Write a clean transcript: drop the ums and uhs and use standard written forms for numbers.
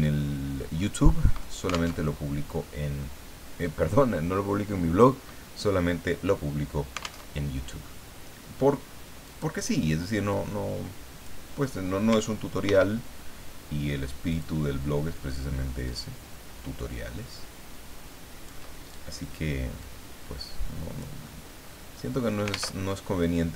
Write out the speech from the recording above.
el YouTube, solamente lo publico en... perdón, no lo publico en mi blog, solamente lo publico en YouTube. Porque sí, es decir, no es un tutorial, y el espíritu del blog es precisamente ese, tutoriales. Así que, pues, siento que no es conveniente